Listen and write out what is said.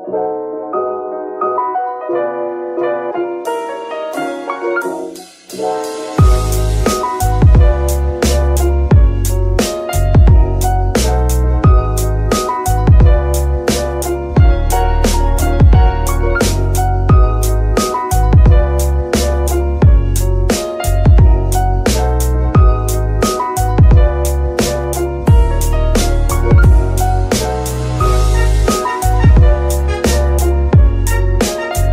(no speech)